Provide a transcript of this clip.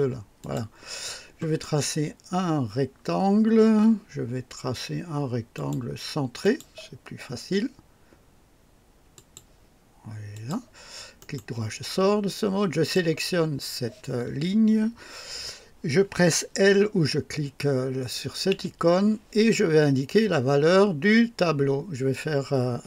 là. Voilà. Je vais tracer un rectangle. Je vais tracer un rectangle centré. C'est plus facile. Voilà. Clic droit, je sors de ce mode. Je sélectionne cette ligne. Je presse L ou je clique sur cette icône et je vais indiquer la valeur du tableau. Je vais faire